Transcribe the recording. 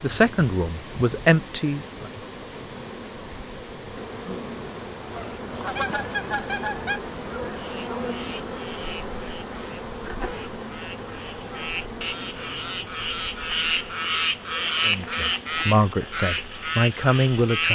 The second room was empty. Margaret said, "My coming will attract